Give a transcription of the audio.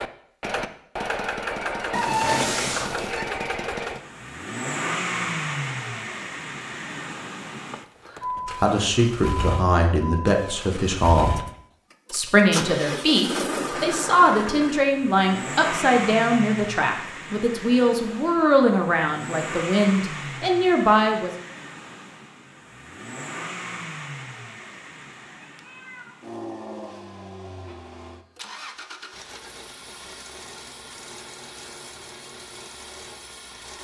Had a secret to hide in the depths of his heart. Springing to their feet, they saw the tin train lying upside down near the track, with its wheels whirling around like the wind, and nearby was